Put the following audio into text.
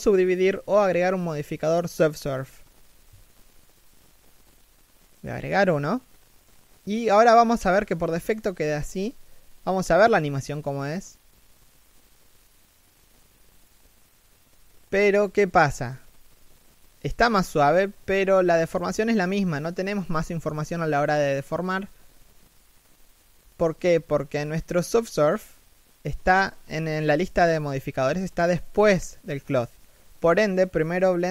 subdividir o agregar un modificador subsurf. Voy a agregar uno. Y ahora vamos a ver que por defecto queda así. Vamos a ver la animación como es. Pero, ¿qué pasa? Está más suave, pero la deformación es la misma. No tenemos más información a la hora de deformar. ¿Por qué? Porque nuestro subsurf está en la lista de modificadores, está después del cloth. Por ende, primero Blender